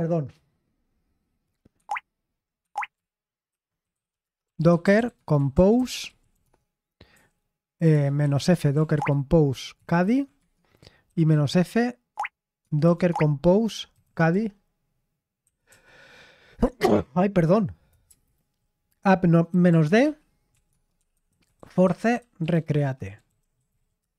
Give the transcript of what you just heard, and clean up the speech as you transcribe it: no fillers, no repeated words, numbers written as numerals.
Perdón. Docker compose -f docker compose caddy y -f docker compose caddy. Ay, perdón. App -d force recreate.